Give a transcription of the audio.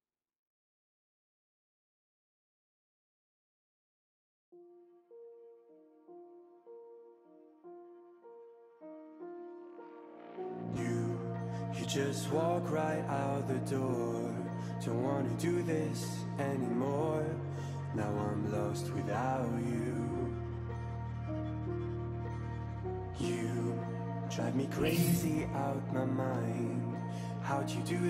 You just walk right out the door. Don't wanna do this anymore. Now I'm lost without you. You drive me crazy out my mind. How'd you do